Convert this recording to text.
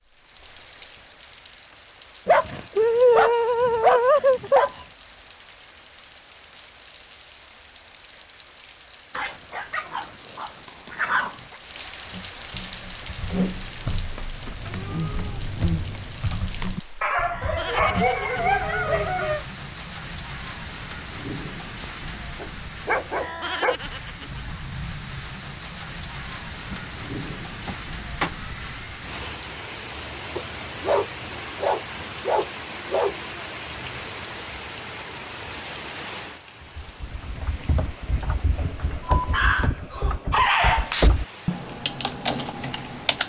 (no speech)